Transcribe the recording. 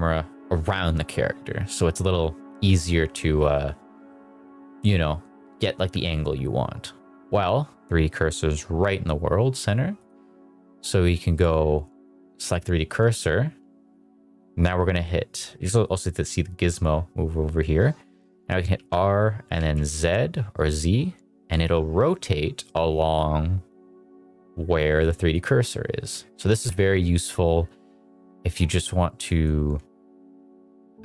camera around the character, so it's a little easier to, you know, get like the angle you want. Well, 3D cursors right in the world center. So you can go select 3D cursor. Now we're going to hit, you also have to see the gizmo move over here. Now we can hit R and then Z or Z, and it'll rotate along where the 3D cursor is. So this is very useful if you just want to